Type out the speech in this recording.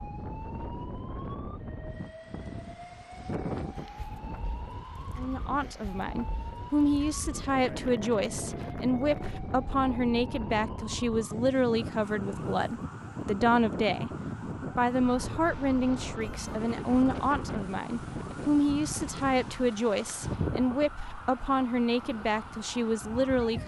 An aunt of mine, whom he used to tie up to a joist and whip upon her naked back till she was literally covered with blood, at the dawn of day, by the most heart-rending shrieks of an own aunt of mine, whom he used to tie up to a joist and whip upon her naked back till she was literally